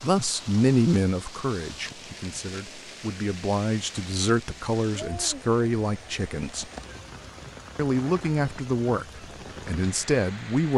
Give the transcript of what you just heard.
Thus, many men of courage, he considered, would be obliged to desert the colors and scurry like chickens, really looking after the work, and instead we were